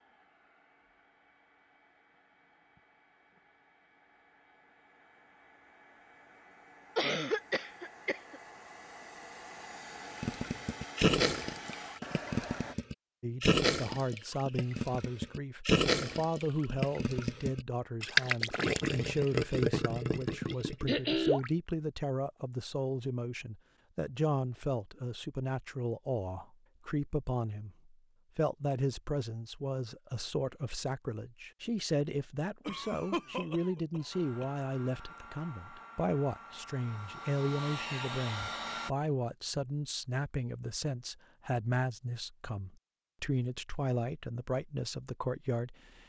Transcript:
The hard sobbing father's grief, the father who held his dead daughter's hand and showed a face on which was printed so deeply the terror of the soul's emotion that John felt a supernatural awe creep upon him, felt that his presence was a sort of sacrilege. She said if that were so, she really didn't see why I left the convent. By what strange alienation of the brain, by what sudden snapping of the sense had madness come? Between its twilight and the brightness of the courtyard,